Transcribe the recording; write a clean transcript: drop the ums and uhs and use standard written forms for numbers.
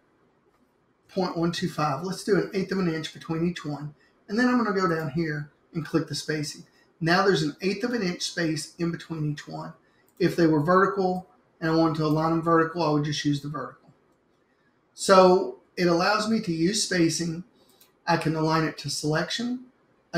0.125. Let's do 1/8 of an inch between each one. And then I'm going to go down here and click the spacing. Now there's 1/8 of an inch space in between each one. If they were vertical and I wanted to align them vertical, I would just use the vertical. So it allows me to use spacing. I can align it to selection.